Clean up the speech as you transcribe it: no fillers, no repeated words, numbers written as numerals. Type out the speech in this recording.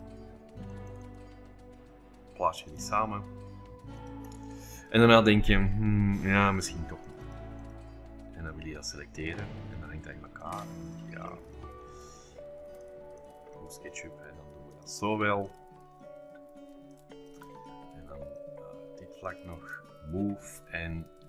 Plaats je die samen. En daarna denk je, ja, misschien toch niet. En dan wil je dat selecteren en dan hangt dat in elkaar. Ja. SketchUp, en dan doen we dat zo wel. En dan dit vlak nog move en